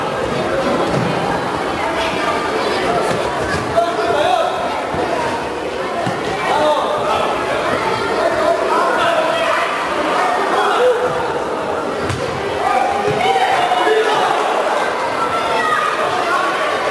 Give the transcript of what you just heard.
(no speech)